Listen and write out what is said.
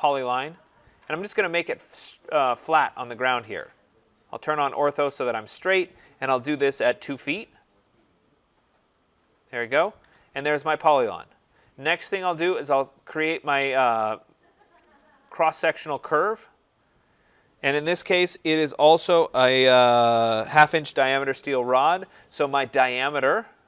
polyline, and I'm just going to make it flat on the ground here. I'll turn on ortho so that I'm straight, and I'll do this at 2 feet. There we go. And there's my polygon. Next thing I'll do is I'll create my cross-sectional curve. And in this case, it is also a 1/2 inch diameter steel rod. So my diameter,